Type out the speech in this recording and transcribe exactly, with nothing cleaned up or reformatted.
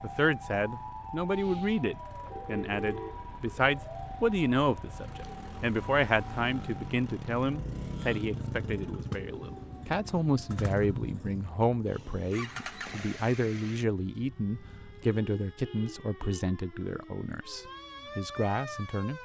The third said nobody would read it, and added, "Besides, what do you know of the subject?" And before I had time to begin to tell him, said he expected it was very little. Cats almost invariably bring home their prey to be either leisurely eaten, given to their kittens, or presented to their owners. Is grass and turnip